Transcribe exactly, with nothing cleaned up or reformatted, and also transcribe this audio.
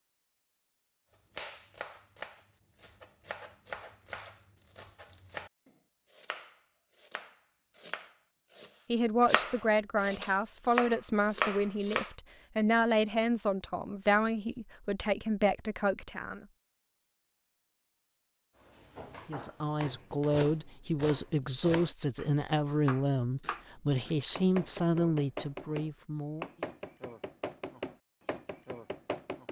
He had watched the Grad Grindhouse, followed its master when he left, and now laid hands on Tom, vowing he would take him back to Coketown. His eyes glowed, he was exhausted in every limb, but he seemed suddenly to breathe more.